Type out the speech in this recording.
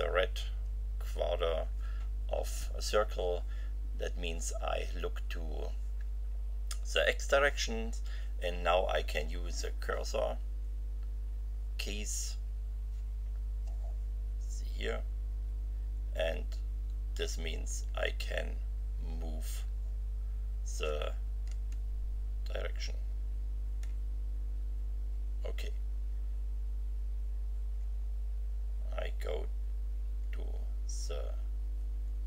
the red quarter of a circle. That means I look to the X direction, and now I can use the cursor keys, see here, and this means I can move the direction. Okay, I go to the